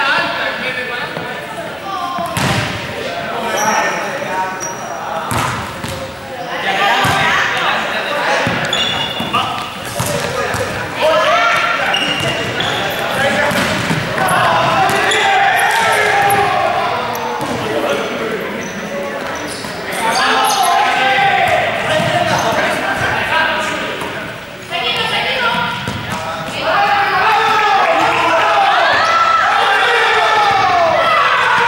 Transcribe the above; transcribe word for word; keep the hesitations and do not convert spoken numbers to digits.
(no speech)